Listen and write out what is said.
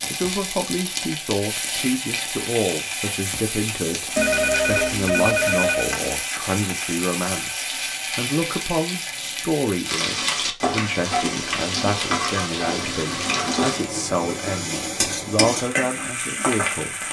It was probably too short, tedious to all, but to dip into it, expecting a light novel or transitory romance, and look upon story in it, interesting as that is generally out of it, as its sole end, rather than as a vehicle